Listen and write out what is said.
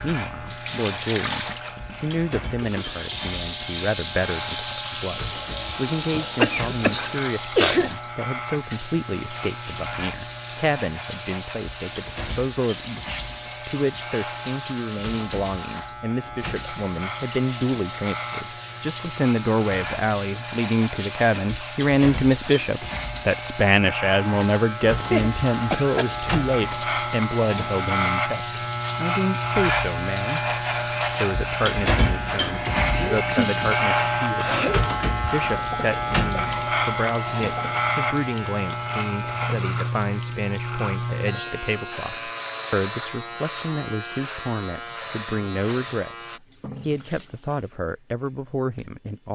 Meanwhile, Lord Julian, who knew the feminine part of humanity rather better than Clark's wife, was engaged in solving a mysterious problem that had so completely escaped the buccaneer. A cabin had been placed at the disposal of each, to which their scanty remaining belongings and Miss Bishop's woman had been duly transferred. Just within the doorway of the alley leading to the cabin, he ran into Miss Bishop. That Spanish admiral never guessed the intent until it was too late, and blood held him in check. I didn't say so, ma'am. There was a tartness in his tone, evoked by the tartness he had used. Bishop sat gloomily, her brows knit, her brooding glance seeming to study the fine Spanish point that edged the tablecloth. For this reflection that was his torment could bring no regret. He had kept the thought of her ever before him in